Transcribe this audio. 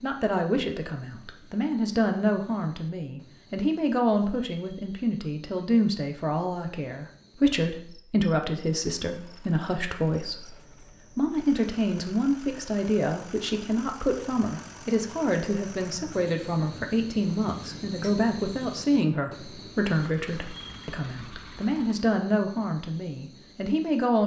Not that I wish it to come out. The man has done no harm to me, and he may go on pushing with impunity till doomsday for all I care." "Richard," interrupted his sister, in a hushed voice, "mamma entertains one fixed idea which she cannot put from her. It is hard to have been separated from her for 18 months, and to go back without seeing her," returned Richard. "The man has done no harm to me, and he may go on